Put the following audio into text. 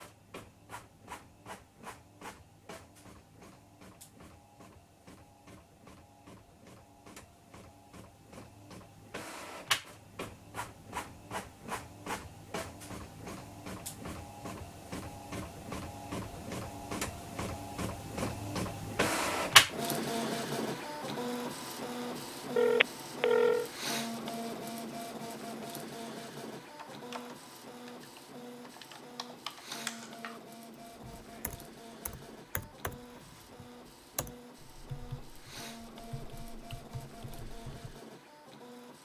(no speech)